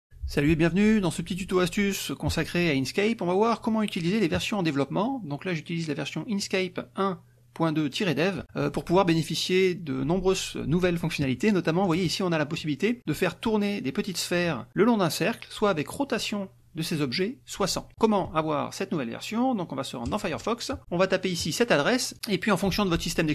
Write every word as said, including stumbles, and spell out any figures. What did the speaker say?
Salut et bienvenue dans ce petit tuto astuce consacré à Inkscape. On va voir comment utiliser les versions en développement. Donc là j'utilise la version Inkscape un point deux tiret dev euh, pour pouvoir bénéficier de nombreuses nouvelles fonctionnalités. Notamment, vous voyez ici on a la possibilité de faire tourner des petites sphères le long d'un cercle, soit avec rotation de ces objets, soit sans. Comment avoir cette nouvelle version? Donc on va se rendre dans Firefox, on va taper ici cette adresse, et puis en fonction de votre système